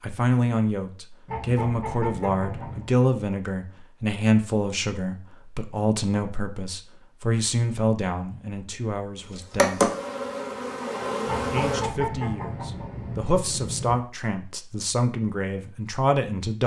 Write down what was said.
I finally unyoked, gave him a quart of lard, a gill of vinegar, and a handful of sugar, but all to no purpose, for he soon fell down, and in 2 hours was dead. Aged 50 years, the hoofs of stock tramped the sunken grave and trod it into dust.